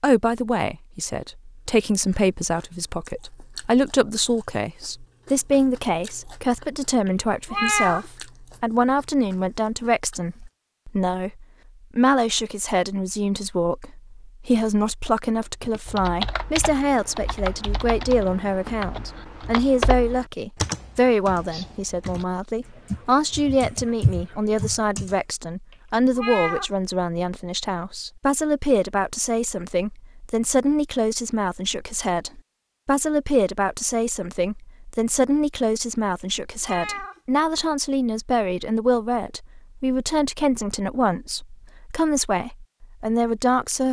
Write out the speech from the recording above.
"Oh, by the way," he said, taking some papers out of his pocket, "I looked up the Saul case." This being the case, Cuthbert determined to act for himself, and one afternoon went down to Rexton. No. Mallow shook his head and resumed his walk. "He has not pluck enough to kill a fly." Mr. Hale speculated a great deal on her account, and he is very lucky. "Very well then," he said more mildly. "Ask Juliet to meet me on the other side of Rexton, under the wall which runs around the unfinished house." Basil appeared about to say something, then suddenly closed his mouth and shook his head. Now that Aunt Selina is buried and the will read, we return to Kensington at once. Come this way." And there were dark circles